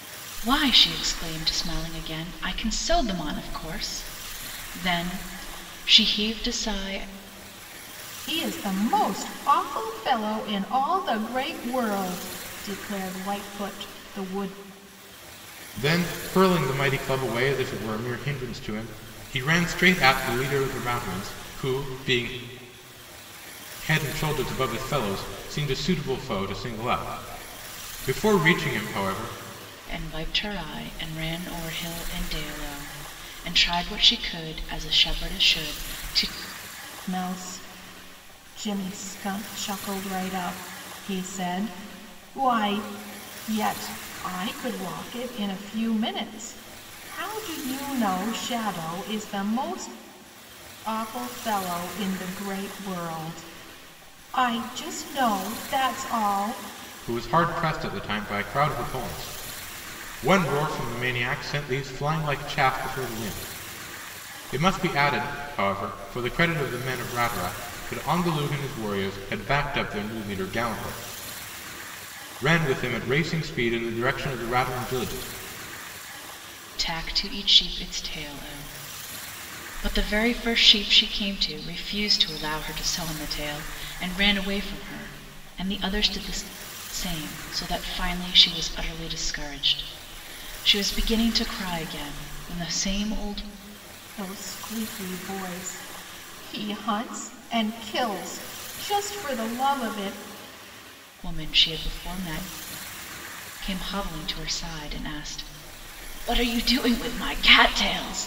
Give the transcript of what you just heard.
"Why," she exclaimed, smiling again, "I can sew them on, of course." Then she heaved a sigh. "He is the most awful fellow in all the great world," declared Whitefoot the Wood. Then, hurling the mighty club away as if it were a mere hindrance to him, he ran straight at the leader of the mountains, who, being head and shoulders above his fellows, seemed a suitable foe to single out. Before reaching him, however, and wiped her eye, and ran o'er hill and dale, and tried what she could, as a shepherdess should, to Mouse. Jimmy Skunk chuckled right up. He said, "Why, yet I could walk it in a few minutes. How do you know Shadow is the most awful fellow in the great world?" "I just know, that's all." Who was hard pressed at the time by a crowd of opponents. One roar from the maniac sent these flying like chaff before the wind. It must be added, however, for the credit of the men of Ratara, that Ongoloo and his warriors had backed up their new leader gallantly, ran with him at racing speed in the direction of the Rataran villages. Tack to each sheep its tail, But the very first sheep she came to refused to allow her to sew on the tail, and ran away from her, and the others did the same, so that finally she was utterly discouraged. She was beginning to cry again, when the same old squeaky voice, "He hunts and kills, just for the love of it," woman she had before met, came hobbling to her side and asked, "What are you doing with my cattails?"